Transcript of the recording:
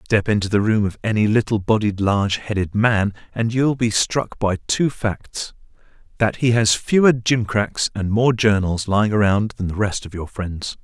Step into the room of any little-bodied, large-headed man, and you'll be struck by two facts: that he has fewer gimcracks and more journals lying around than the rest of your friends.